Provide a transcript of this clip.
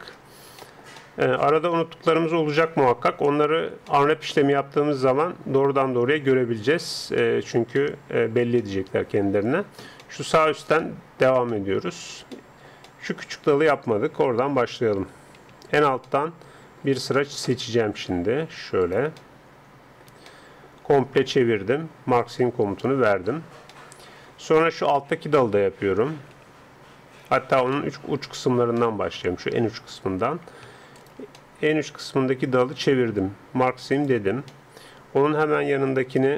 Arada unuttuklarımız olacak muhakkak. Onları unwrap işlemi yaptığımız zaman doğrudan doğruya görebileceğiz. Çünkü belli edecekler kendilerine. Şu sağ üstten devam ediyoruz. Şu küçük dalı yapmadık. Oradan başlayalım. En alttan bir sıra seçeceğim şimdi. Şöyle. Komple çevirdim. Mark komutunu verdim. Sonra şu alttaki dalı da yapıyorum. Hatta onun uç kısımlarından başlayayım. Şu en uç kısmından. En uç kısmındaki dalı çevirdim. Mark dedim. Onun hemen yanındakini